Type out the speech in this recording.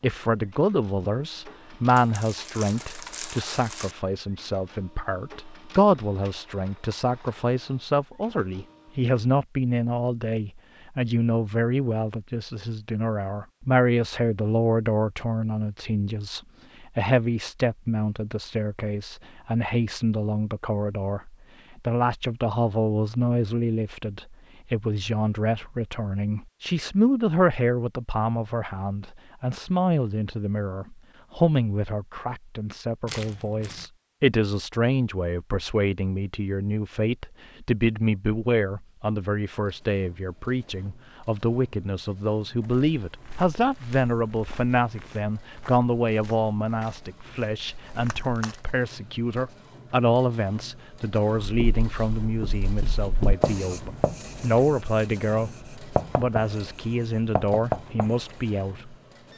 If for the good of others man has strength to sacrifice himself in part, God will have strength to sacrifice himself utterly. He has not been in all day, and you know very well that this is his dinner hour. Marius heard the lower door turn on its hinges. A heavy step mounted the staircase and hastened along the corridor. The latch of the hovel was noisily lifted. It was Jondrette returning. She smoothed her hair with the palm of her hand and smiled into the mirror, humming with her cracked and sepulchral voice. "It is a strange way of persuading me to your new faith, to bid me beware, on the very first day of your preaching, of the wickedness of those who believe it. Has that venerable fanatic, then, gone the way of all monastic flesh, and turned persecutor? At all events, the doors leading from the museum itself might be open." "No," replied the girl, "but as his key is in the door, he must be out."